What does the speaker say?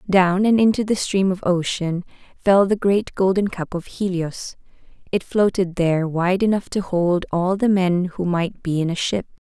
Down and into the stream of ocean fell the great golden cup of Helios. It floated there wide enough to hold all the men who might be in a ship.